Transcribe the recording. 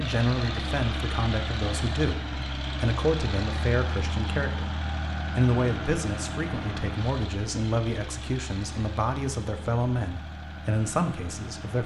generally defend the conduct of those who do, and accord to them a fair Christian character, and in the way of business frequently take mortgages and levy executions on the bodies of their fellow men, and in some cases of their